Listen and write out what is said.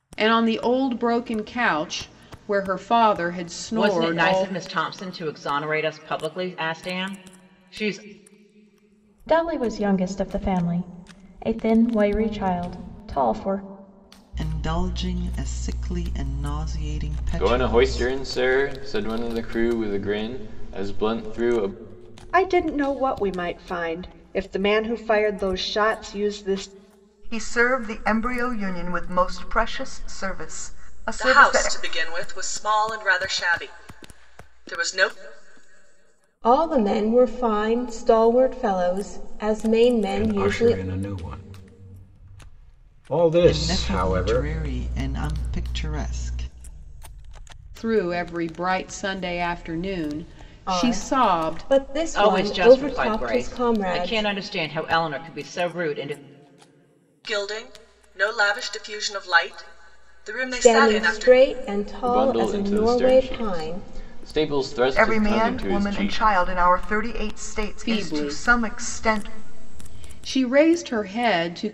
And on the old broken couch, where her father had snored. Wasn't it nice of Miss Thompson to exonerate us publicly? Asked Anne. Dolly was youngest of the family, a thin, wiry child, tall for indulging a sickly and nauseating petulance. "Going to hoist her in, sir?" said one of the crew with a grin, as Blunt threw a... "I didn't know what we might find. If the man who fired those shots used this..." "He served the embryo union with most precious service. The house, to begin with, was small and rather shabby. There was no..." All the men were fine, stalwart fellows, as Maine men usually... usher in a new one. All this, however, dreary and unpicturesque. Through every bright Sunday afternoon, she sobbed, but this one overtopped his comrades. "I can't understand how Eleanor could be so rude and..." "Gilding, no lavish diffusion of light. The room they sat in after..." Straight and tall as a Norway pine. Staples thrust "Every man, woman, and child in our 38 states is to some extent..." She raised her head to